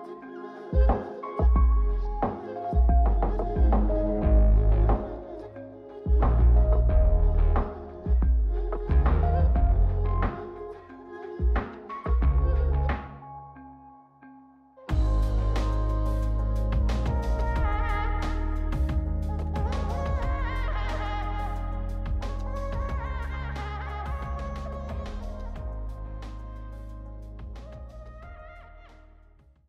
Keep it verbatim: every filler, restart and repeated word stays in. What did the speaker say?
(no speech)